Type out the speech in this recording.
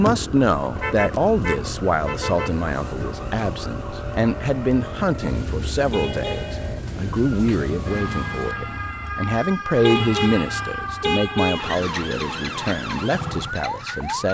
must know that all this while the Sultan my uncle was absent, and had been hunting for several days. I grew weary of waiting for him, and having prayed his ministers to make my apology at his return, left his palace and set